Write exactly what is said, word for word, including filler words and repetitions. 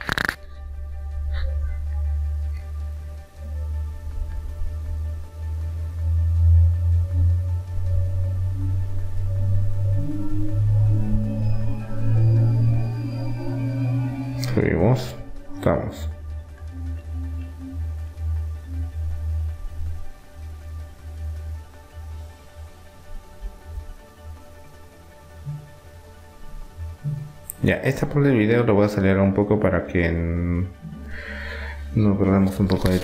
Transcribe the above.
Subimos, estamos. Ya, esta parte del video lo voy a acelerar un poco para que no perdamos un poco de